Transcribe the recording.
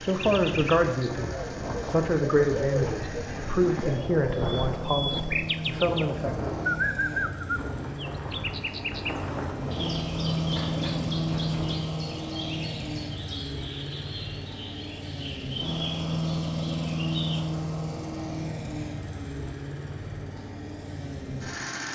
So far as regards these things, such are the great advantages proved inherent in the wise policy and settlement effective.